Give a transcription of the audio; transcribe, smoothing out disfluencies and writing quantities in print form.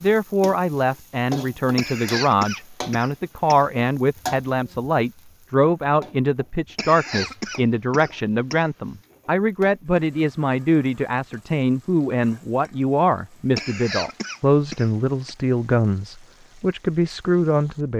Therefore, I left and, returning to the garage, mounted the car and, with headlamps alight, drove out into the pitch darkness in the direction of Grantham. I regret, but it is my duty to ascertain who and what you are, Mr. Biddulph. Closed in little steel guns, which could be screwed onto the base.